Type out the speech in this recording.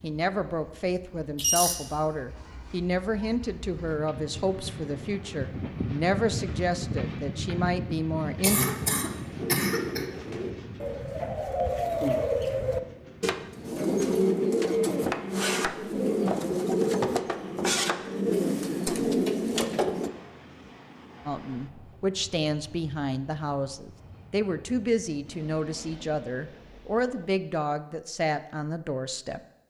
He never broke faith with himself about her. He never hinted to her of his hopes for the future, never suggested that she might be more interested. Mountain, which stands behind the houses. They were too busy to notice each other or the big dog that sat on the doorstep.